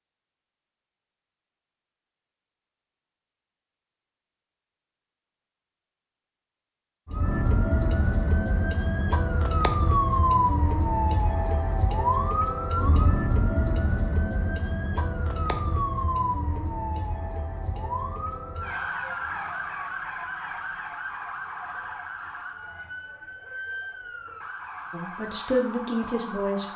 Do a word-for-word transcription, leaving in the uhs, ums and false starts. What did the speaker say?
But still looking at his boys